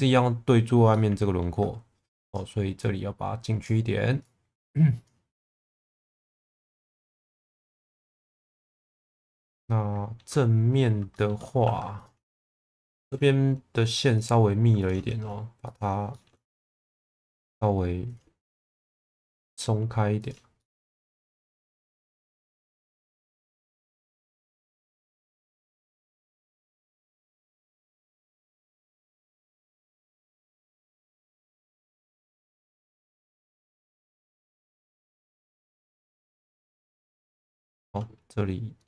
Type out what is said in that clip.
一样对住外面这个轮廓哦，所以这里要把它进去一点。那正面的话，这边的线稍微密了一点哦，把它稍微松开一点。好，这里